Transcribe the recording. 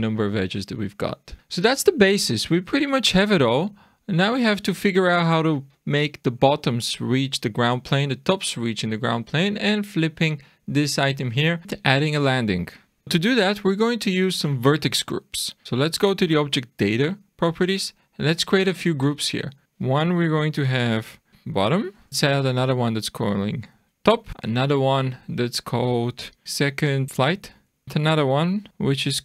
number of edges that we've got. So that's the basis. We pretty much have it all. And now we have to figure out how to make the bottoms reach the ground plane, the tops reaching the ground plane, and flipping this item here to adding a landing. To do that, we're going to use some vertex groups. So let's go to the object data properties and let's create a few groups here. One, we're going to have bottom. Let's add another one that's calling top. Another one that's called second flight. Another one which is